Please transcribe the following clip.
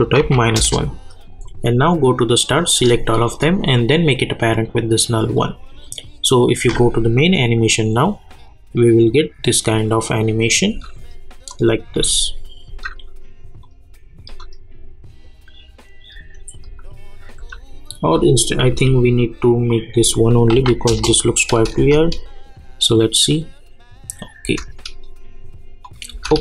to type -1, and now go to the start, select all of them, and then make it apparent with this null one. So if you go to the main animation now, we will get this kind of animation like this. Or instead, I think we need to make this one only because this looks quite weird. So let's see. Okay.